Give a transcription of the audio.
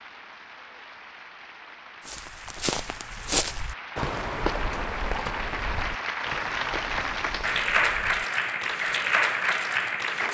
(no speech)